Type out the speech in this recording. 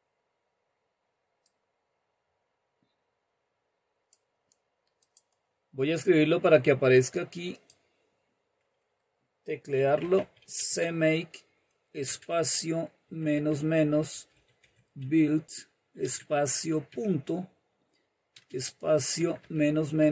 Voy a escribirlo para que aparezca aquí. Teclearlo. CMake espacio -- build espacio punto espacio --